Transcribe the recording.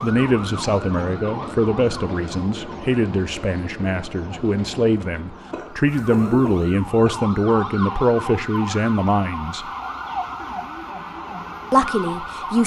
The natives of South America, for the best of reasons, hated their Spanish masters who enslaved them, treated them brutally, and forced them to work in the pearl fisheries and the mines. Luckily, you